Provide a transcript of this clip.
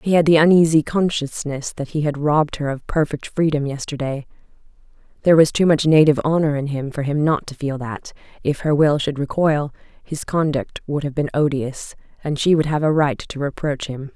He had the uneasy consciousness that he had robbed her of perfect freedom yesterday. There was too much native honor in him for him not to feel that, if her will should recoil, his conduct would have been odious, and she would have a right to reproach him.